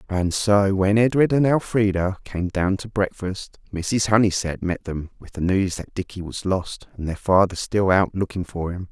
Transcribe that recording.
And so when Edred and Elfrida came down to breakfast, Mrs. Honeysett met them with the news that Dickie was lost and their father still out looking for him.